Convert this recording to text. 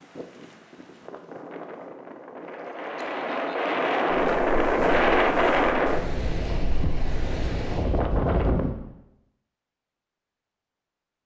(no speech)